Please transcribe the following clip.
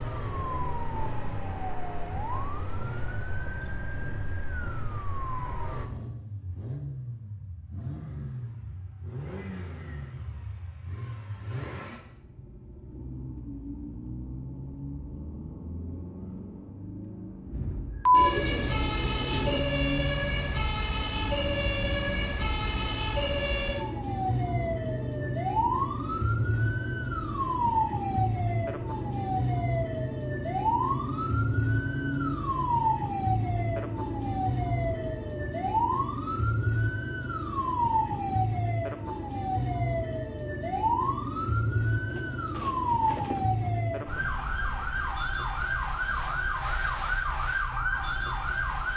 (no speech)